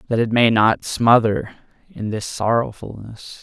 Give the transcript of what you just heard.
that it may not smother in this sorrowfulness.